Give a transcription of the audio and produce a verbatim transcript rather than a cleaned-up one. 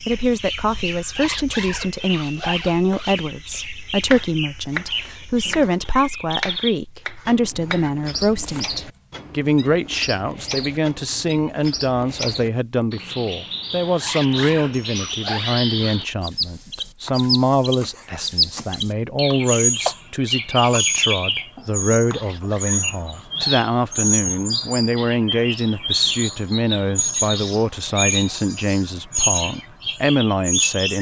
It appears that coffee was first introduced into England by Daniel Edwards, a Turkey merchant, whose servant Pasqua, a Greek, understood the manner of roasting it. Giving great shouts, they began to sing and dance as they had done before. There was some real divinity behind the enchantment, some marvellous essence that made all roads Tusitala trod, the road of loving heart. That afternoon, when they were engaged in the pursuit of minnows by the waterside in Saint James's Park, Emmeline said in